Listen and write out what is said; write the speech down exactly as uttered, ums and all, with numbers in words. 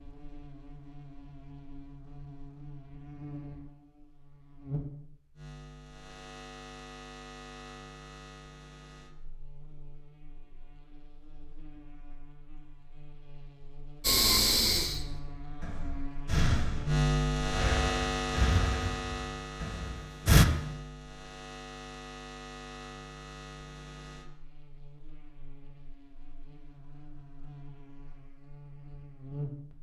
(no speech)